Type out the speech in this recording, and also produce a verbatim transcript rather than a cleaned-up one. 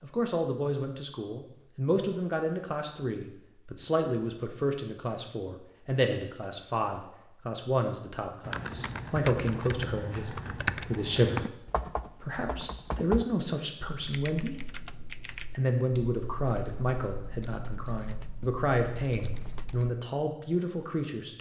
Of course, all the boys went to school, and most of them got into class three, but Slightly was put first into class four, and then into class five. Class one is the top class. Michael came close to her and whispered, with a shiver, "Perhaps there is no such person, Wendy." And then Wendy would have cried if Michael had not been crying, of a cry of pain, and when the tall, beautiful creature